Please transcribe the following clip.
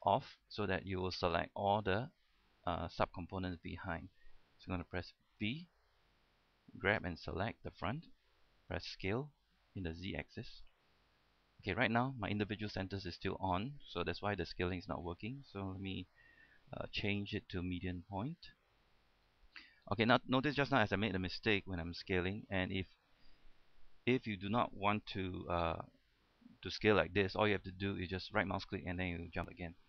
off so that you will select all the subcomponents behind. So I'm going to press V, grab and select the front, press scale in the Z-axis. Okay, right now my individual centers is still on, so that's why the scaling is not working. So let me change it to median point. Okay, now notice just now as I made a mistake when I'm scaling, and if you do not want to scale like this, all you have to do is just right mouse click and then you jump again.